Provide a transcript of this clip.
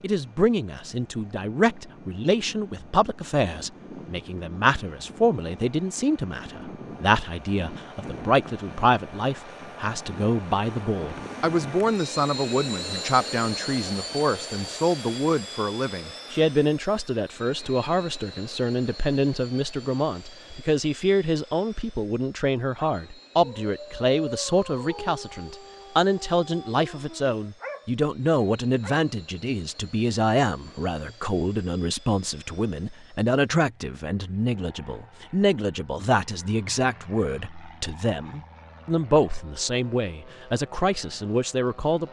It is bringing us into direct relation with public affairs, making them matter as formerly they didn't seem to matter. That idea of the bright little private life has to go by the board. I was born the son of a woodman who chopped down trees in the forest and sold the wood for a living. She had been entrusted at first to a harvester concern independent of Mr. Grammont, because he feared his own people wouldn't train her hard. Obdurate clay with a sort of recalcitrant, unintelligent life of its own. You don't know what an advantage it is to be as I am, rather cold and unresponsive to women, and unattractive and negligible. Negligible, that is the exact word. To them. Both in the same way, as a crisis in which they were called upon